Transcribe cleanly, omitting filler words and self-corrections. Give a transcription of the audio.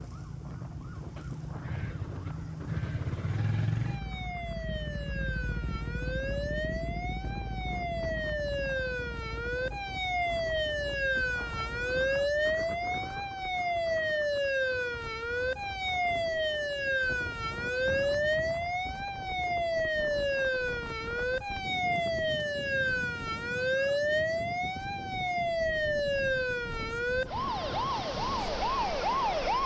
(no speech)